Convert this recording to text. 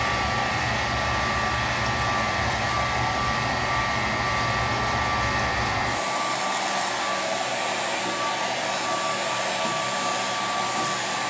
(no speech)